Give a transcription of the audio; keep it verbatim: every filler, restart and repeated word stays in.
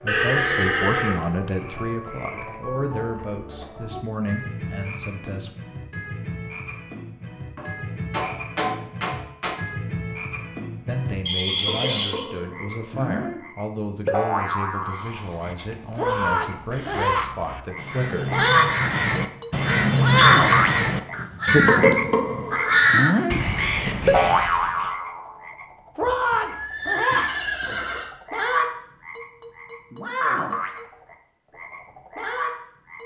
I fell asleep working on it at three o'clock or thereabouts this morning and some tests. Then they made what I understood was a fire, although the girl was able to visualize it only as a bright red spot that flickered. Frog! Wow!